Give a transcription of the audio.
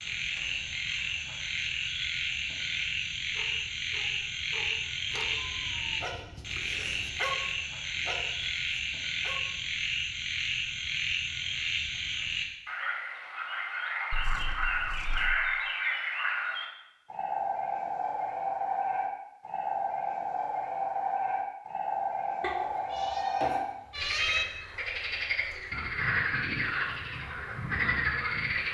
(no speech)